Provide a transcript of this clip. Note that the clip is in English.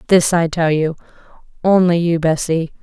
This I tell you, only you, Bessie.